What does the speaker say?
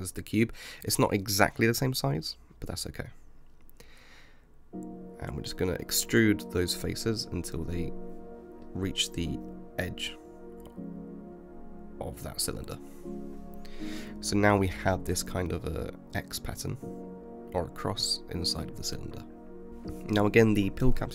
as the cube. It's not exactly the same size, but that's okay. And we're just going to extrude those faces until they reach the edge of that cylinder. So now we have this kind of a X pattern, or a cross, inside of the cylinder. Now again, the pill caps